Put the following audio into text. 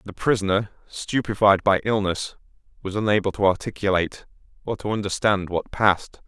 The prisoner, stupefied by illness, was unable to articulate or to understand what passed.